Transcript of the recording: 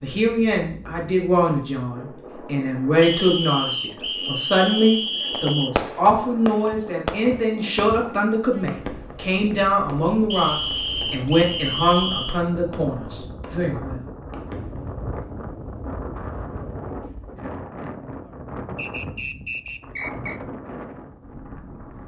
But here again, I did warn you, John, and am ready to acknowledge it. For suddenly, the most awful noise that anything short of thunder could make came down among the rocks and went and hung upon the corners. Very well.